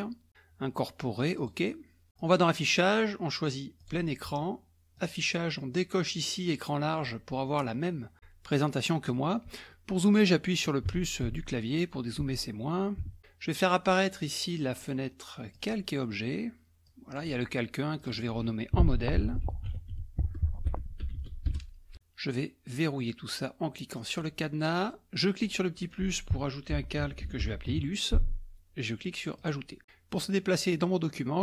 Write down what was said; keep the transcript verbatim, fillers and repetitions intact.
Incorporer, ok. On va dans affichage, on choisit plein écran. Affichage, on décoche ici écran large pour avoir la même présentation que moi. Pour zoomer, j'appuie sur le plus du clavier, pour dézoomer c'est moins. Je vais faire apparaître ici la fenêtre calque et objet. Voilà, il y a le calque un que je vais renommer en modèle. Je vais verrouiller tout ça en cliquant sur le cadenas. Je clique sur le petit plus pour ajouter un calque que je vais appeler Illus. Et je clique sur ajouter. Pour se déplacer dans mon document,